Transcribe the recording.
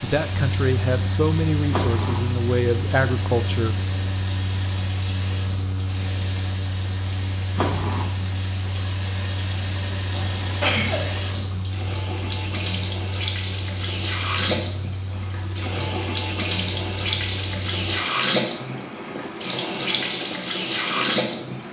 That country had so many resources in the way of agriculture.